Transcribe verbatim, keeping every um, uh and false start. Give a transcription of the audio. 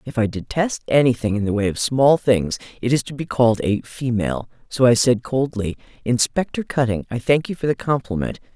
If I detest anything in the way of small things, it is to be called a female. So I said coldly, "Inspector Cutting, I thank you for the compliment,